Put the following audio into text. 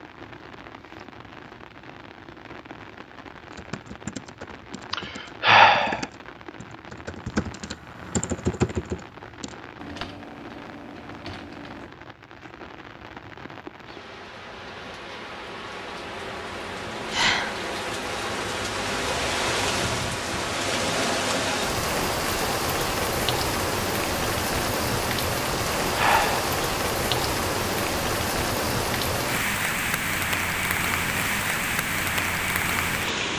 (no speech)